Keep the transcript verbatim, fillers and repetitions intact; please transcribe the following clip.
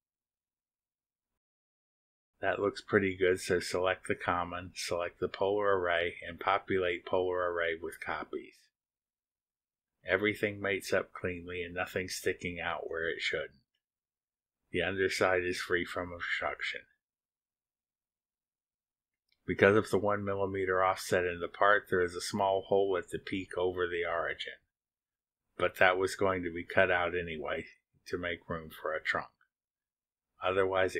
That looks pretty good, so select the common, select the polar array, and populate polar array with copies. Everything mates up cleanly and nothing's sticking out where it shouldn't. The underside is free from obstruction. Because of the one millimeter offset in the part, there is a small hole at the peak over the origin. But that was going to be cut out anyway to make room for a trunk. Otherwise,